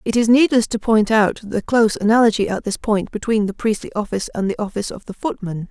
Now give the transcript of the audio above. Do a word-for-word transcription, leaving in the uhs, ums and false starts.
It is needless to point out the close analogy at this point between the priestly office and the office of the footman.